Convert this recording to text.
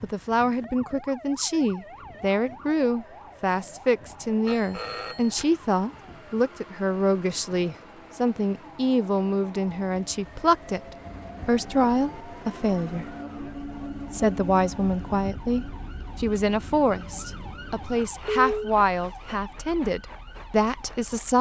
But the flower had been quicker than she. There it grew, fast fixed in the earth, and she looked at her roguishly. Something evil moved in her, and she plucked it. "First trial a failure," said the wise woman quietly. She was in a forest, a place half wild, half tended. "That is the sign.